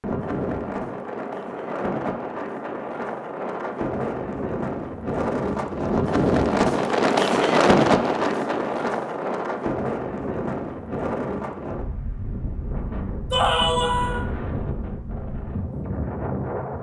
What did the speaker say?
(no speech)